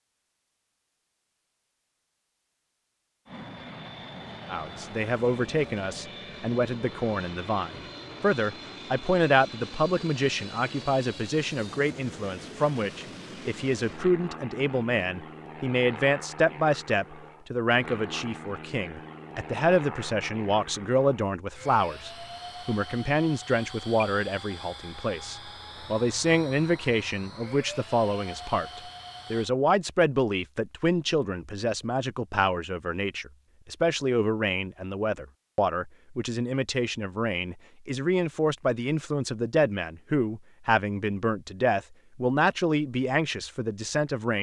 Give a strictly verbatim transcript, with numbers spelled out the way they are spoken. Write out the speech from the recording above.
Out, they have overtaken us and wetted the corn and the vine. Further, I pointed out that the public magician occupies a position of great influence from which, if he is a prudent and able man, he may advance step by step to the rank of a chief or king. At the head of the procession walks a girl adorned with flowers, whom her companions drench with water at every halting place, while they sing an invocation of which the following is part. There is a widespread belief that twin children possess magical powers over nature, especially over rain and the weather. Water, which is an imitation of rain, is reinforced by the influence of the dead man, who, having been burnt to death, will naturally be anxious for the descent of rain